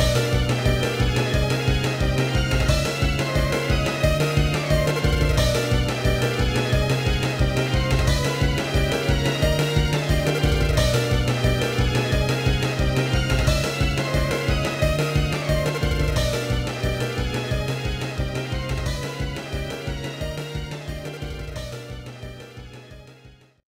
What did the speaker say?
(no speech)